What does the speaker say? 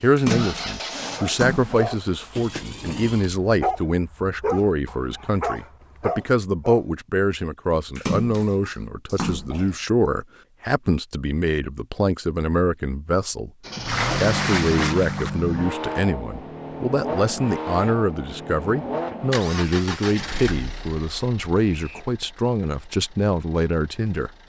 Here is an Englishman who sacrifices his fortune and even his life to win fresh glory for his country. But because the boat which bears him across an unknown ocean or touches the new shore happens to be made of the planks of an American vessel, castaway wreck of no use to anyone, will that lessen the honor of the discovery? No, and it is a great pity, for the sun's rays are quite strong enough just now to light our tinder.